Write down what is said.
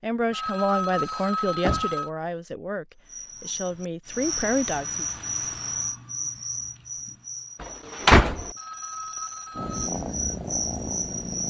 Ambrose came along by the cornfield yesterday where I was at work. It showed me 3 prairie dogs.